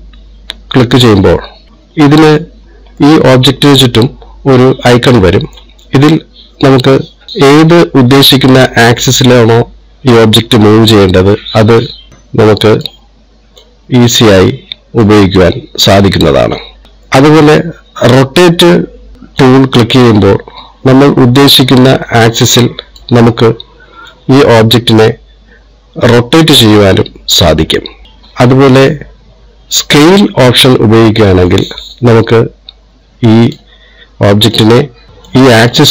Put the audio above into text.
Click ചെയ്യുമ്പോൾ ഇതിന് ഈ ഒബ്ജക്റ്റിന് ചുറ്റും ഒരു ഐക്കൺ വരും. ഇതിൽ നമുക്ക് ഏത് ഉദ്ദേശിക്കുന്ന ആക്സിസിലാണോ ഈ ഒബ്ജക്റ്റ് മൂവ് ചെയ്യേണ്ടത് അത് നമുക്ക് ഈസിയായി ഉപയോഗിക്കുവാൻ സാധിക്കുന്നതാണ്. അതുപോലെ റൊട്ടേറ്റ് ടൂൾ ക്ലിക്ക് ചെയ്യുമ്പോൾ നമ്മൾ ഉദ്ദേശിക്കുന്ന ആക്സിസിൽ നമുക്ക് ഈ ഒബ്ജക്റ്റിനെ റൊട്ടേറ്റ് ചെയ്യുവാനും സാധിക്കും. അതുപോലെ സ്കെയിൽ ഓപ്ഷൻ ഉപയോഗിക്കുകയാണെങ്കിൽ നമുക്ക് ഈ ഒബ്ജക്റ്റിനെ ഈ ആക്സിസ്